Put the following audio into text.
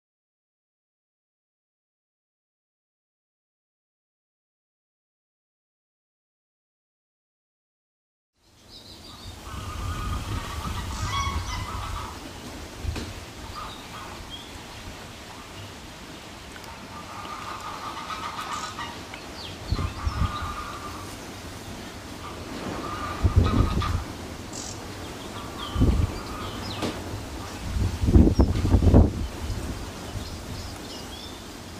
(no speech)